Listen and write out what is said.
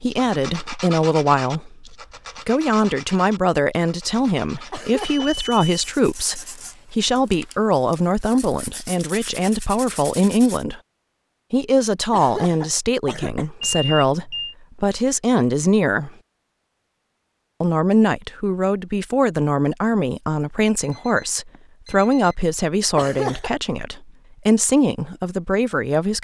He added, in a little while, "Go yonder to my brother and tell him, if he withdraw his troops, he shall be Earl of Northumberland, and rich and powerful in England." "He is a tall and stately king," said Harold, "but his end is near." A Norman knight who rode before the Norman army on a prancing horse, throwing up his heavy sword and catching it, and singing of the bravery of his